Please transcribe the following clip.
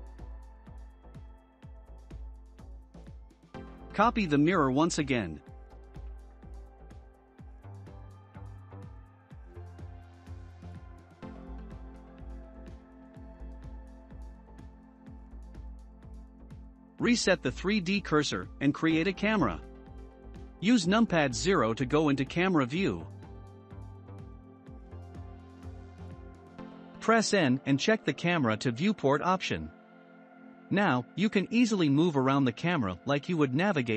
Copy the mirror once again. Reset the 3D cursor and create a camera. Use numpad 0 to go into camera view. Press N and check the camera to viewport option. Now, you can easily move around the camera like you would navigate